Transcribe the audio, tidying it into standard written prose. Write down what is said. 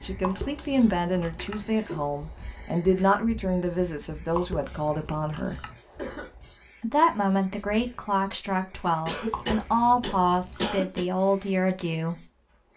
She completely abandoned her Tuesday at home, and did not return the visits of those who had called upon her. At that moment the great clock struck 12, and all paused to bid the Old Year adieu.